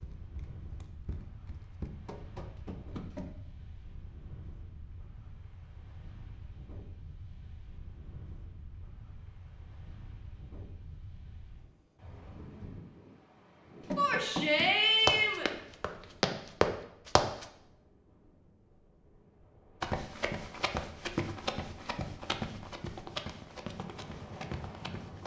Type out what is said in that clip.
For shame!